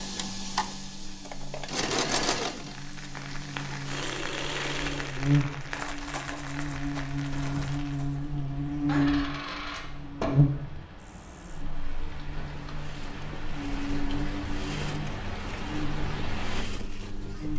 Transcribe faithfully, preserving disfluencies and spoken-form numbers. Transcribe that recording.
(no speech)